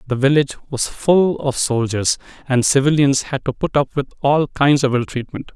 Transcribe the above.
The village was full of soldiers, and civilians had to put up with all kinds of ill treatment.